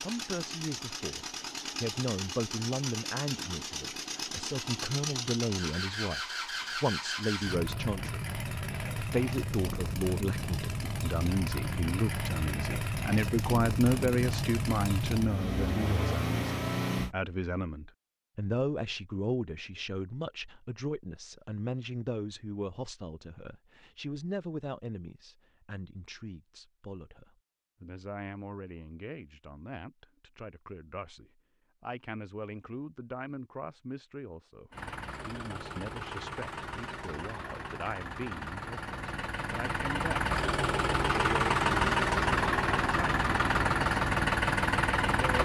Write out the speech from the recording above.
Some 30 years before, he had known, both in London and in Italy, a certain Colonel Delany and his wife, once Lady Rose Chantrey, favourite daughter of Lord Lackington. And uneasy, he looked uneasy, and it required no very astute mind to know that he was uneasy, out of his element. And though as she grew older she showed much adroitness in managing those who were hostile to her, she was never without enemies, and intrigues followed her. And as I am already engaged on that, to try to clear Darcy, I can as well include the Diamond Cross mystery also. You must never suspect, at least for a while, that I have been I come back.